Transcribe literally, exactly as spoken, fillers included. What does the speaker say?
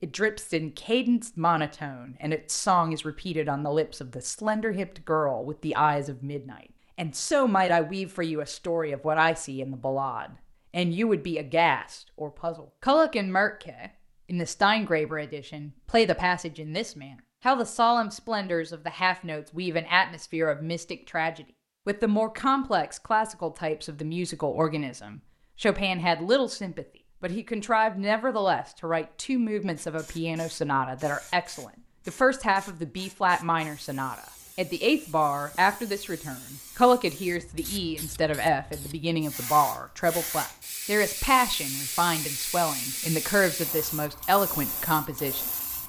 It drips in cadenced monotone, and its song is repeated on the lips of the slender-hipped girl with the eyes of midnight. And so might I weave for you a story of what I see in the ballade, and you would be aghast or puzzled. Kullak and Mertke, in the Steingraber edition, play the passage in this manner. How the solemn splendors of the half-notes weave an atmosphere of mystic tragedy. With the more complex classical types of the musical organism, Chopin had little sympathy, but he contrived nevertheless to write two movements of a piano sonata that are excellent. The first half of the B-flat minor sonata. At the eighth bar, after this return, Kullak adheres to the E instead of F at the beginning of the bar, treble clef. There is passion refined and swelling in the curves of this most eloquent composition.